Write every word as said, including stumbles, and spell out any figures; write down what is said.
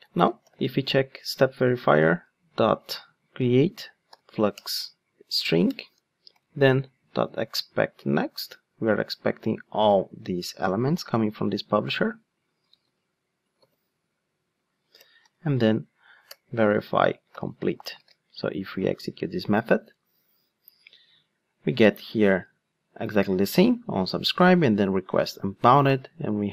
Now if we check step verifier dot create flux string, then dot expect next, we are expecting all these elements coming from this publisher, and then verify complete. So if we execute this method, we get here exactly the same on subscribe and then request unbounded, and we